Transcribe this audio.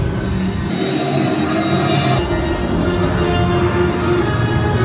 (no speech)